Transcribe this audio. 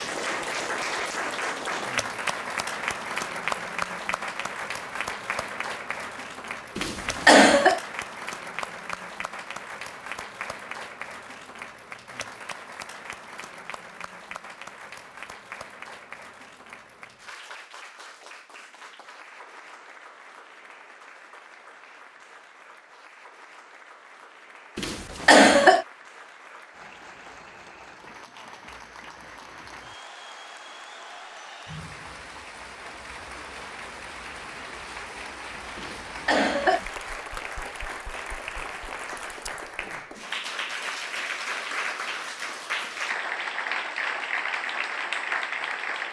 (no speech)